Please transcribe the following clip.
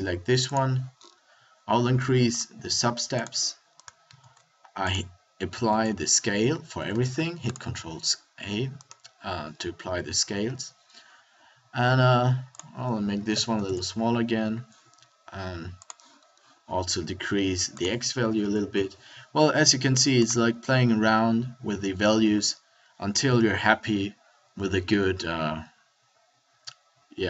like this one. I'll increase the sub-steps. I apply the scale for everything, hit Ctrl-A to apply the scales. And I'll make this one a little small again, and also decrease the X value a little bit. Well, as you can see, it's like playing around with the values until you're happy with a good